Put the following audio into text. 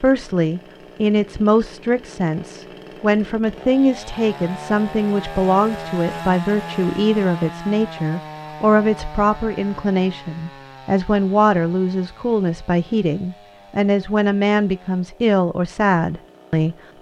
Firstly, in its most strict sense, when from a thing is taken something which belongs to it by virtue either of its nature or of its proper inclination, as when water loses coolness by heating, and as when a man becomes ill or sad.